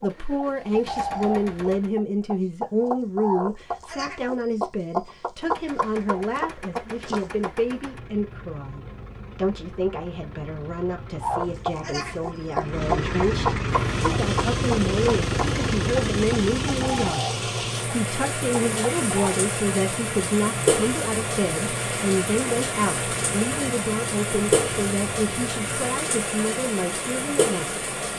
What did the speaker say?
The poor, anxious woman led him into his own room, sat down on his bed, took him on her lap as if he had been a baby, and cried. "Don't you think I had better run up to see if Jack and Sylvia are well entrenched?" He got up in the morning as soon as he heard the men moving in the yard. He tucked in his little brother so that he could not tumble out of bed, and then went out, leaving the door open so that if he should cry, his mother might hear him at night.